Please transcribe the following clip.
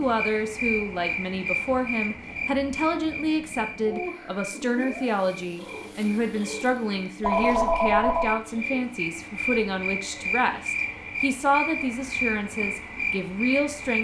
Others who, like many before him, had intelligently accepted of a sterner theology, and who had been struggling through years of chaotic doubts and fancies for footing on which to rest, he saw that these assurances give real strength